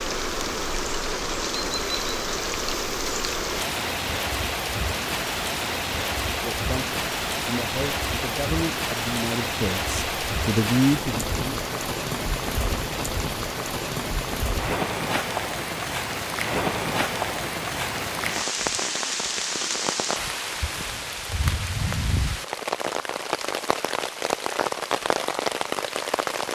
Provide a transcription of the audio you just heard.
In the hope of the government of the United States, with a view to